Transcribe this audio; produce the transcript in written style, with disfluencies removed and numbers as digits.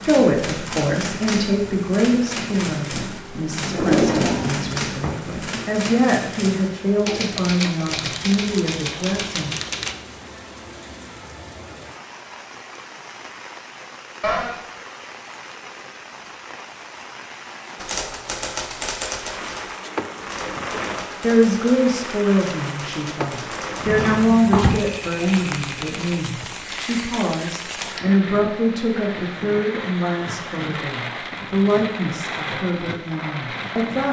Fill it, of course, and take the grapes in London," Mrs. Presty answered briefly. As yet he had failed to find the opportunity of addressing "They're as good as spoiled now," she thought. "They're no longer fit for anybody but me." She paused, and abruptly took up the third and last photograph, the likeness of Herbert Linley. At that